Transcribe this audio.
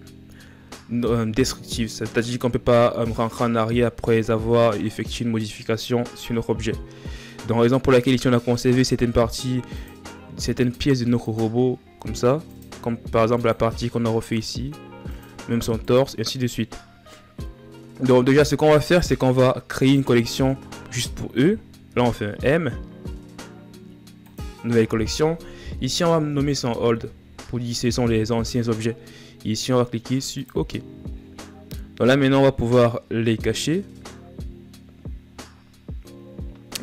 destructive, c'est-à-dire qu'on ne peut pas rentrer en arrière après avoir effectué une modification sur notre objet. Donc raison pour laquelle ici on a conservé certaines pièces de notre robot comme ça, comme par exemple la partie qu'on a refait ici, même son torse et ainsi de suite. Donc déjà ce qu'on va faire, c'est qu'on va créer une collection juste pour eux. Là on fait un M, nouvelle collection. Ici on va nommer son hold pour dire ce sont les anciens objets. Et ici on va cliquer sur OK. Donc là maintenant on va pouvoir les cacher.